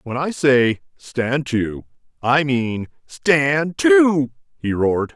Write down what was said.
When I say stand to, I mean stand to, he roared.